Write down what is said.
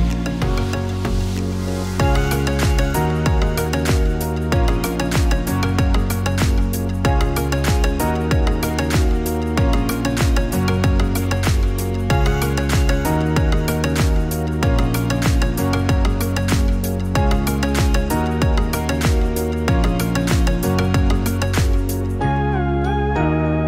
(no speech)